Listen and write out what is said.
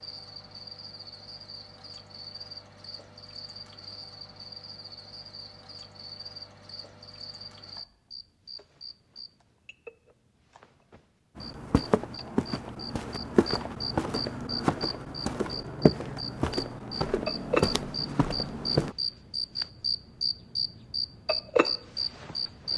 (no speech)